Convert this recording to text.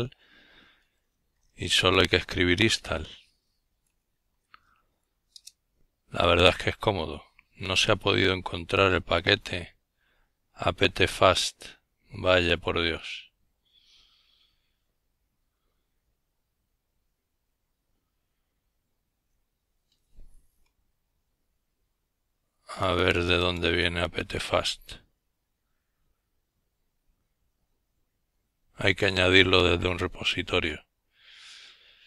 y solo hay que escribir install. La verdad es que es cómodo. No se ha podido encontrar el paquete apt-fast. Vaya por Dios. A ver de dónde viene apt-fast. Hay que añadirlo desde un repositorio.